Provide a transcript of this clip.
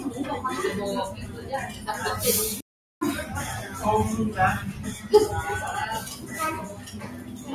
(no speech)